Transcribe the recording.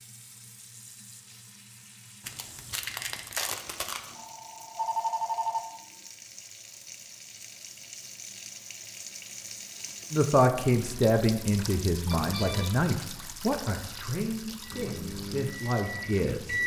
The thought came stabbing into his mind like a knife. What a strange thing this life is.